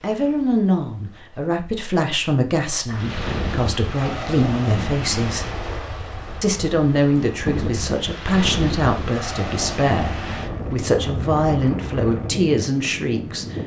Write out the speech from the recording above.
Ever and anon, a rapid flash from a gas lamp cast a bright gleam on their faces. I insisted on knowing the truth with such a passionate outburst of despair, with such a violent flow of tears and shrieks,